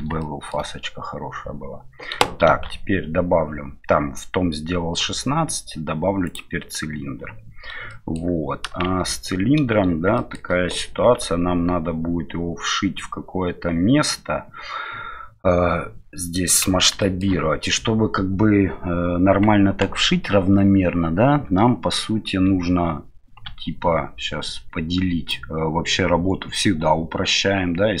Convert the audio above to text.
Белл фасочка хорошая была. Так, теперь добавлю. Там в том сделал 16. Добавлю теперь цилиндр. Вот. А с цилиндром, да, такая ситуация. Нам надо будет его вшить в какое-то место. Здесь смасштабировать. И чтобы как бы нормально так вшить равномерно, да, нам по сути нужно типа сейчас поделить. Вообще работу всегда упрощаем, да,